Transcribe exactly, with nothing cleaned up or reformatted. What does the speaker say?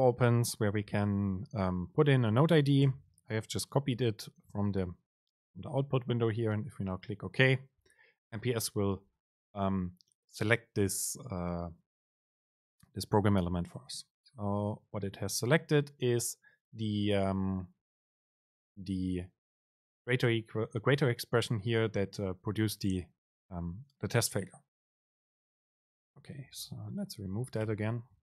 opens where we can um, put in a node I D. I have just copied it from the, from the output window here, and if we now click OK, M P S will um, select this uh, this program element for us. So what it has selected is the um, the greater equal, uh, greater expression here that uh, produced the um, the test failure. Okay, so let's remove that again.